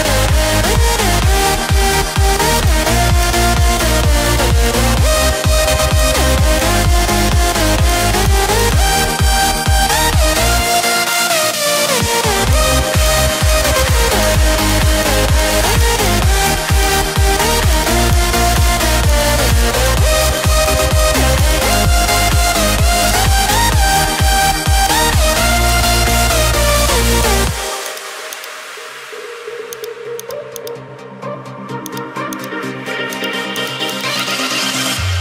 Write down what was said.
(no speech)